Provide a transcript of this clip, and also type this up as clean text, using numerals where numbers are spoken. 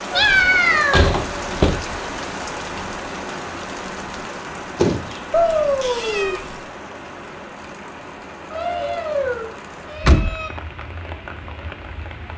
(no speech)